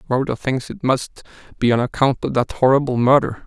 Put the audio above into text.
Murdoch thinks it must be on account of that horrible murder.